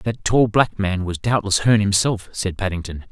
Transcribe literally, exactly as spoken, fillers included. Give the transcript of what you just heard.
"That tall black man was doubtless Hearn himself," said Paddington.